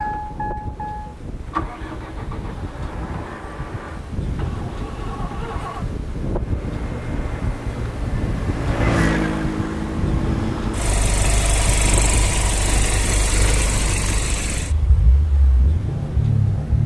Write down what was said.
(no speech)